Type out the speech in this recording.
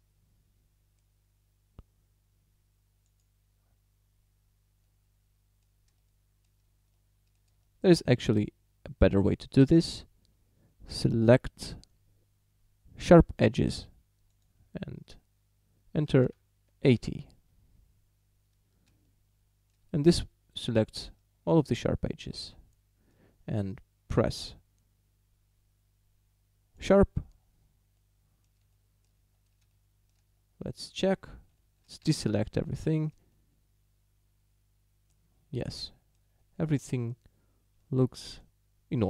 There is actually a better way to do this. Select sharp edges and enter 80. And this selects all of the sharp edges. And press sharp. Let's check. Let's deselect everything. Yes, everything looks in order.